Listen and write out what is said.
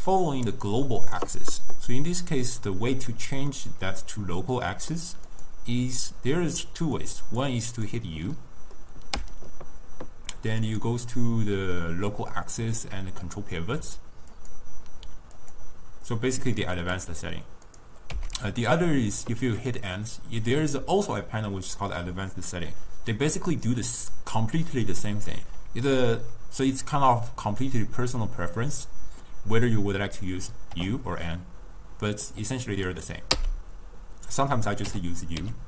following the global axis. So in this case, the way to change that to local axis is there is two ways. One is to hit U. Then you go to the local axis and control pivots. So basically the advanced setting. The other is if you hit End, there is also a panel which is called advanced setting. They basically do this completely the same thing. So it's kind of completely personal preference whether you would like to use U or N, but essentially they're the same. Sometimes I just use U.